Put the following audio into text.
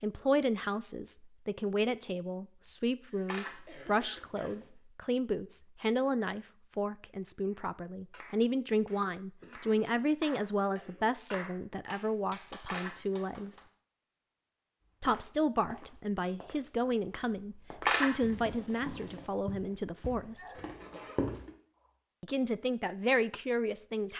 employed in houses. They can wait at table, sweep rooms, brush clothes, clean boots, handle a knife, fork, and spoon properly, and even drink wine, doing everything as well as the best servant that ever walked upon 2 legs. Top still barked, and by his going and coming, seemed to invite his master to follow him into the forest. I begin to think that very curious things